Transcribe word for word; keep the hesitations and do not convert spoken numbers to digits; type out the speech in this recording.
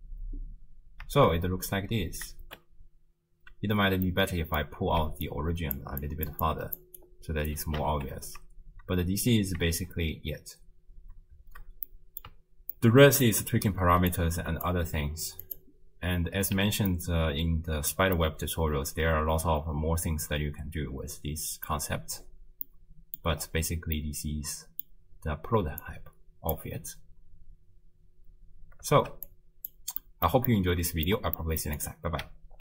So it looks like this. It might be better if I pull out the origin a little bit further so that it's more obvious. But this is basically it. The rest is tweaking parameters and other things. And as mentioned uh, in the Spiderweb tutorials, there are lots of more things that you can do with this concept. But basically, this is the prototype of it. So, I hope you enjoyed this video. I'll probably see you next time. Bye bye.